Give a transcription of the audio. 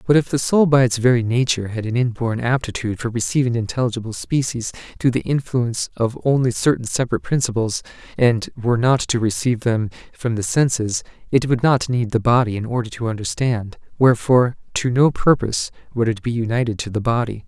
What if the soul by its very nature had an inborn aptitude for perceiving intelligible species through the influence of only certain separate principles, and were not to receive them from the senses, it would not need the body in order to understand. Wherefore, to no purpose would it be united to the body.